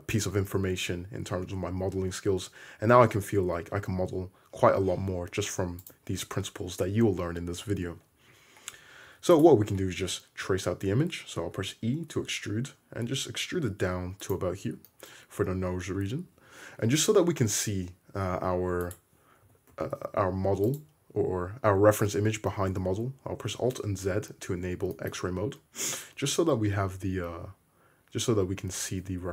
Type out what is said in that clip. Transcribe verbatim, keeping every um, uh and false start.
piece of information in terms of my modeling skills. And now I can feel like I can model quite a lot more just from these principles that you will learn in this video. So what we can do is just trace out the image. So I'll press E to extrude and just extrude it down to about here for the nose region. And just so that we can see uh, our, uh, our model or our reference image behind the model, I'll press Alt and Z to enable X-ray mode, just so that we have the, uh, just so that we can see the